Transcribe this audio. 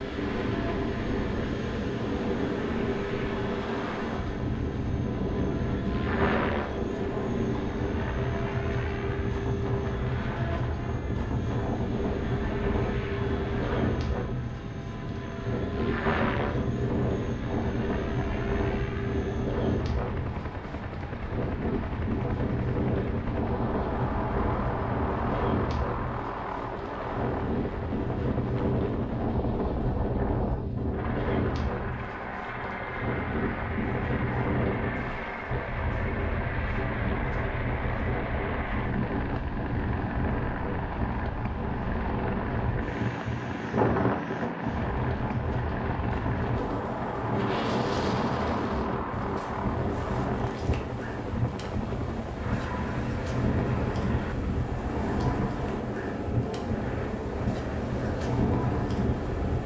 (no speech)